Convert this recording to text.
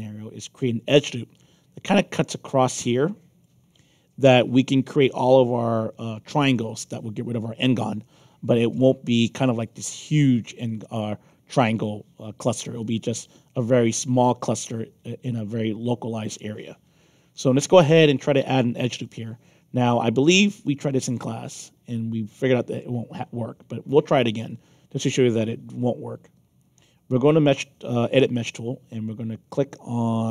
scenario is create an edge loop that kind of cuts across here, that we can create all of our triangles that will get rid of our n-gon, but it won't be kind of like this huge triangle cluster. It'll be just a very small cluster in a very localized area. So let's go ahead and try to add an edge loop here. Now, I believe we tried this in class, and we figured out that it won't work, but we'll try it again just to show you that it won't work. We're going to edit mesh tool, and we're going to click on